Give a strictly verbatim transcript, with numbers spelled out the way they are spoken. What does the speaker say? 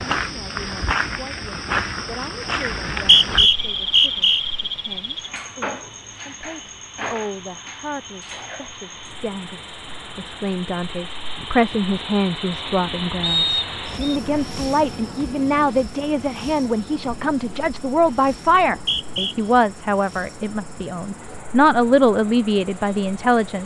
Oh, the heartless, treacherous scoundrel! Exclaimed Dante, pressing his hand to his throbbing brows. Sinned against the light, and even now the day is at hand when he shall come to judge the world by fire. He was, however, it must be owned, not a little alleviated by the intelligence